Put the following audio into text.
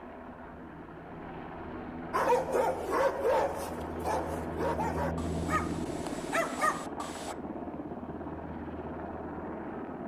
(no speech)